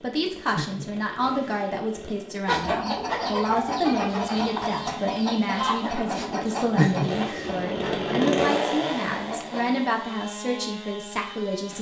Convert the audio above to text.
But these cautions were not all the guard that was placed around them. The laws of the Millions made it death for any man to be present at the solemnity, for, when the lights in their hands, ran about the house searching for the sacrilegious